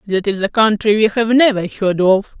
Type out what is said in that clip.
That is a country we have never heard of.